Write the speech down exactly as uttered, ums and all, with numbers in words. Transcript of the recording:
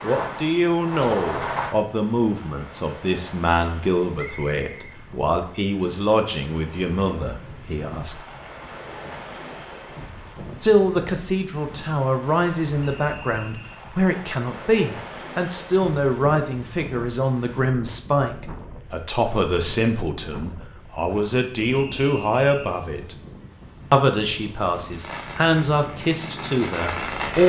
What do you know of the movements of this man Gilverthwaite while he was lodging with your mother? He asked. Still the cathedral tower rises in the background where it cannot be, and still no writhing figure is on the grim spike. Atop of the simpleton, I was a deal too high above it. Covered as she passes, hands are kissed to her,